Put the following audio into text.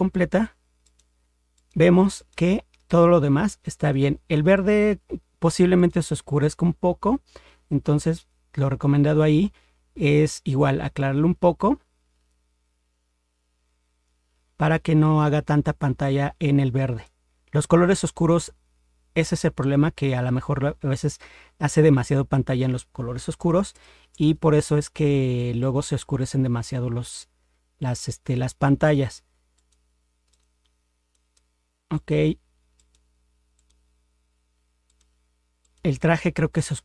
completa, vemos que todo lo demás está bien. El verde posiblemente se oscurezca un poco, entonces lo recomendado ahí es igual aclararlo un poco para que no haga tanta pantalla en el verde. Los colores oscuros, ese es el problema, que a lo mejor a veces hace demasiado pantalla en los colores oscuros y por eso es que luego se oscurecen demasiado las pantallas. Ok. El traje creo que se